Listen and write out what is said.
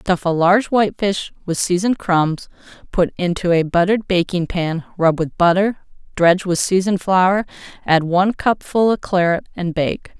Stuff a large whitefish with seasoned crumbs, put into a buttered baking pan, rub with butter, dredge with seasoned flour, add 1 cupful of claret, and bake.